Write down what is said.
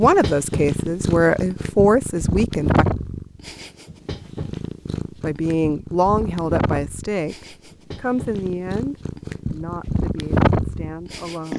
One of those cases where a force is weakened by being long held up by a stake comes in the end not to be able to stand alone.